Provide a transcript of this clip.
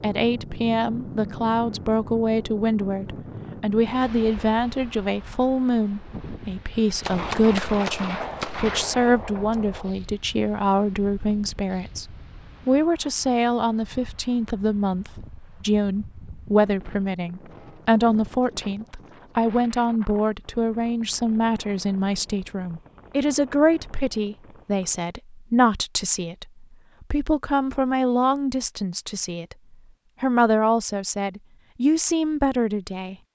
At 8 P.M. the clouds broke away to windward, and we had the advantage of a full moon, a piece of good fortune, which served wonderfully to cheer our drooping spirits. We were to sail on the 15th of the month, June, weather permitting, and on the 14th I went on board to arrange some matters in my stateroom. "It is a great pity," they said, "not to see it. People come from a long distance to see it." Her mother also said, "You seem better to day.